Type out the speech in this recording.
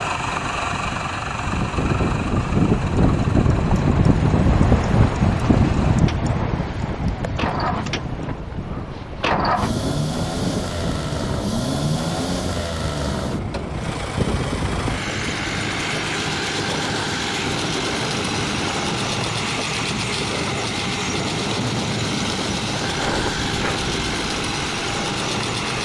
(no speech)